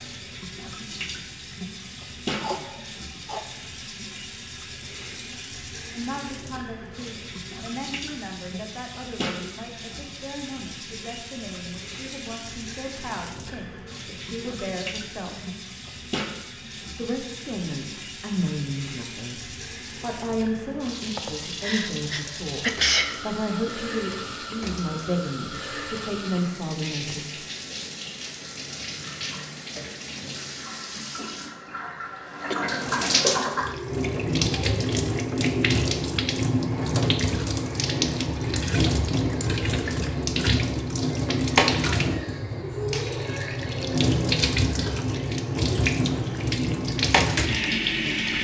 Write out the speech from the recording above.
And now you ponder too, and then remember that that other woman might at this very moment suggest the name which she had once been so proud to think that she would bear herself. The rest of your notes I know means nothing, but I am so unequal to anything of the sort that I hope you will excuse my begging you to take no farther notice.